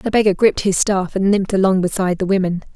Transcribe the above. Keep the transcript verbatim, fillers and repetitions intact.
The beggar gripped his staff and limped along beside the women.